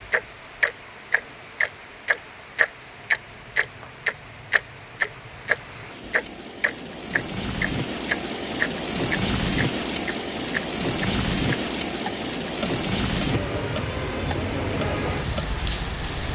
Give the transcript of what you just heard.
(no speech)